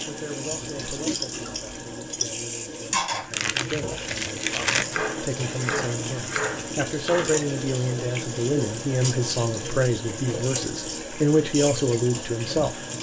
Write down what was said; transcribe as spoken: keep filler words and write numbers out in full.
Taken from the same hymn. After celebrating the Delian dance of the women, he ends his song of praise with these verses, in which he also alludes to himself.